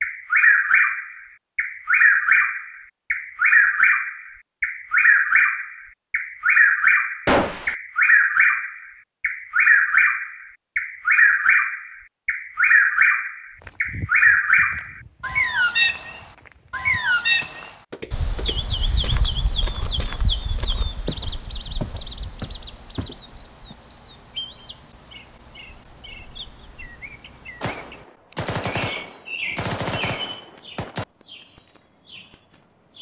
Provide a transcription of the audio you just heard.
(no speech)